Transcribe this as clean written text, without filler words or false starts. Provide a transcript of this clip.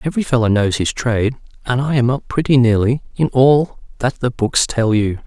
Every fellow knows his trade, and I am up pretty nearly in all that the books tell you.